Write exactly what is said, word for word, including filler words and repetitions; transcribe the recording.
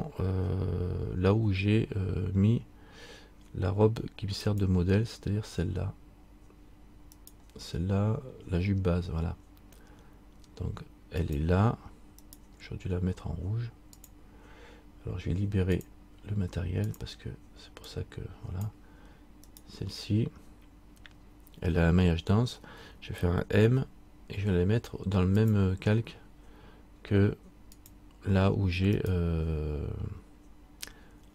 euh, là où j'ai euh, mis la robe qui me sert de modèle, c'est-à-dire celle-là. Celle-là, la jupe base, voilà. Donc elle est là. J'aurais dû la mettre en rouge. Alors je vais libérer le matériel parce que c'est pour ça que voilà. Celle-ci, elle a un maillage dense. Je vais faire un M et je vais la mettre dans le même calque que là où j'ai euh,